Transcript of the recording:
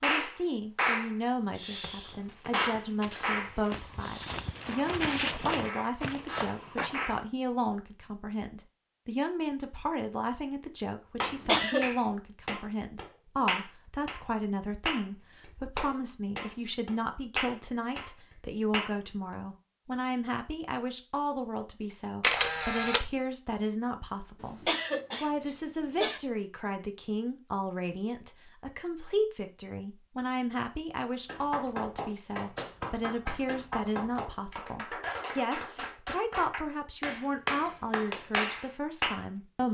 "Let us see, for you know, my dear captain, a judge must hear both sides." The young man departed, laughing at the joke which he thought he alone could comprehend. "Ah, that's quite another thing. But promise me, if you should not be killed tonight, that you will go tomorrow." "When I am happy, I wish all the world to be so, but it appears that is not possible." "Why, this is a victory!" cried the king, all radiant. "A complete victory." "When I am happy, I wish all the world to be so, but it appears that is not possible." "Yes, but I thought perhaps you had worn out all your courage the first time." "Oh!